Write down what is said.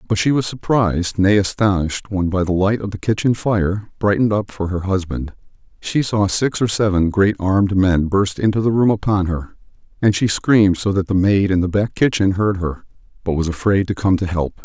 But she was surprised, nay astonished, when by the light of the kitchen fire, brightened up for her husband, she saw 6 or 7 great armed men burst into the room upon her, and she screamed so that the maid in the back kitchen heard her, but was afraid to come to help.